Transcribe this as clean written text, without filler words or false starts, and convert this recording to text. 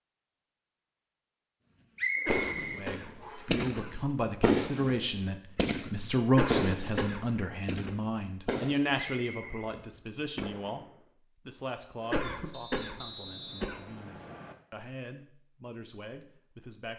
To be overcome by the consideration that Mr. Rokesmith has an underhanded mind. And you're naturally of a polite disposition, you all. This last clause is a softened compliment to Mr. Venus. Ahead, mutters Wag, with his back